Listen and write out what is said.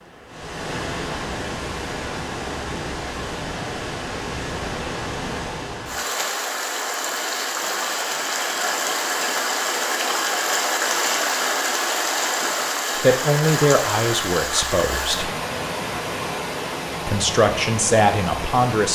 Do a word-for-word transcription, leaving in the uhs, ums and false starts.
that only their eyes were exposed. Construction sat in a ponderous